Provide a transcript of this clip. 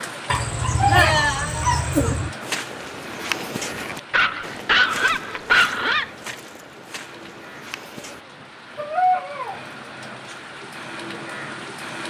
(no speech)